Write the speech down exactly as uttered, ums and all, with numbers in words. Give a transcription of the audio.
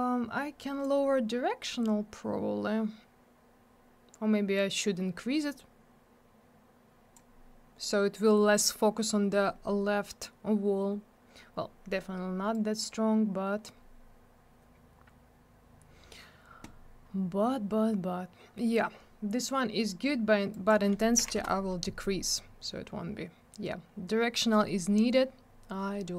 Um, I can lower directional probably. Or maybe I should increase it. So it will less focus on the left wall. Well, definitely not that strong, but... But, but, but... Yeah, this one is good, but, but intensity I will decrease. So it won't be... Yeah, directional is needed. I do